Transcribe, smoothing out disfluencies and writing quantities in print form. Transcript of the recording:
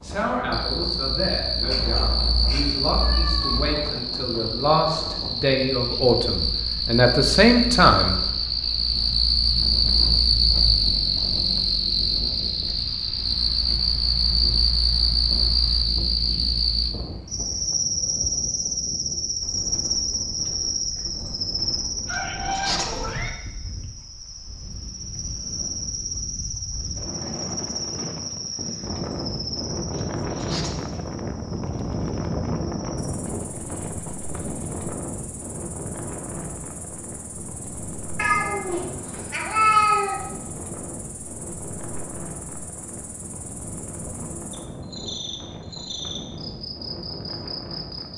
Sour apples are there, where we are. His luck is to wait until the last day of autumn, and at the same time